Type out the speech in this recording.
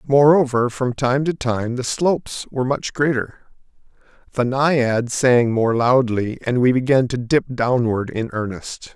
Moreover, from time to time the slopes were much greater. The naiad sang more loudly, and we began to dip downward in earnest.